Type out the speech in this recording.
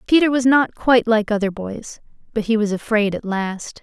Peter was not quite like other boys, but he was afraid at last.